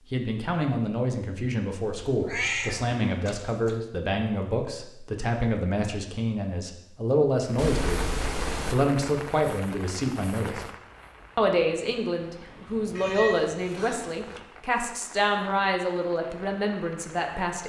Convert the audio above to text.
He had been counting on the noise and confusion before school, the slamming of desk covers, the banging of books, the tapping of the master's cane, and his a little less noise to let him slip quietly into his seat unnoticed. Nowadays, England, whose Loyola is named Wesley, casts down her eyes a little at the remembrance of that past